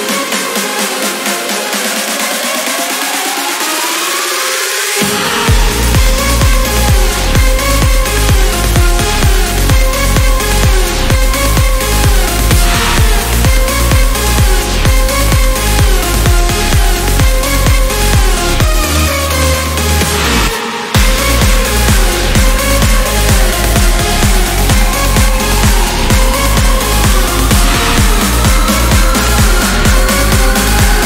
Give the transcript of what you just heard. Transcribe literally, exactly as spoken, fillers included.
(no speech)